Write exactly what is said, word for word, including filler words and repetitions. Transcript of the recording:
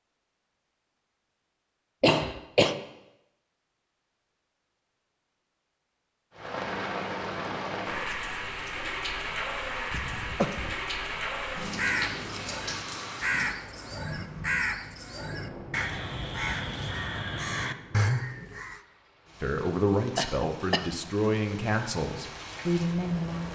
Over the right spell for destroying castles. Reading manual.